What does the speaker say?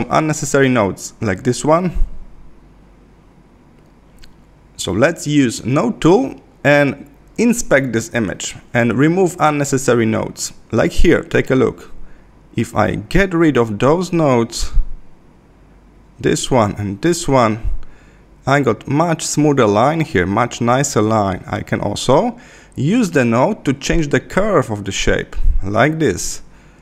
unnecessary nodes like this one. So let's use node tool and inspect this image and remove unnecessary nodes. Like here, take a look. If I get rid of those nodes, this one and this one, I got much smoother line here, much nicer line. I can also use the node to change the curve of the shape, like this.